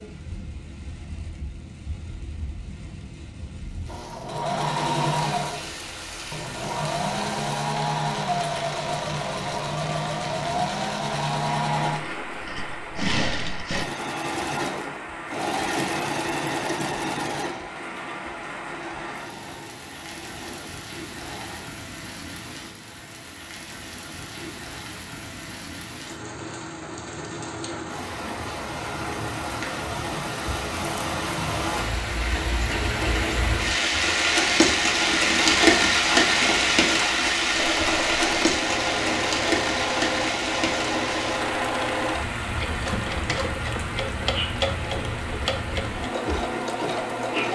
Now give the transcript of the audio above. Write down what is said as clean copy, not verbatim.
(no speech)